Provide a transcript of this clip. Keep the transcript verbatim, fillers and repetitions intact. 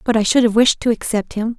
but I should have wished to accept him.